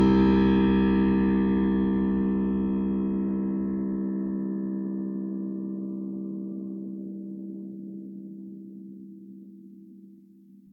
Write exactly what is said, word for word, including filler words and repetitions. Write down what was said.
(no speech)